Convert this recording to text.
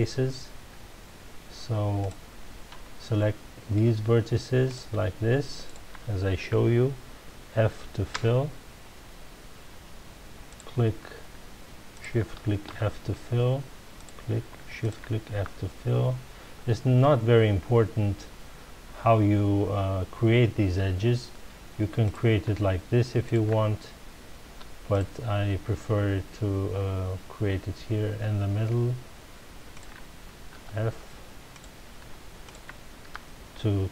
faces. So select these vertices like this as I show you, F to fill, click, shift click F to fill, click, shift click F to fill. It's not very important how you create these edges. You can create it like this if you want, but I prefer to create it here in the middle, F to